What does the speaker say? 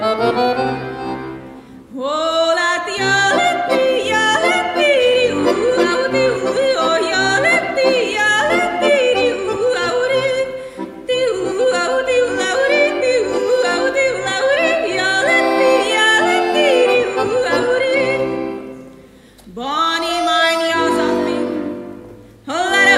(no speech)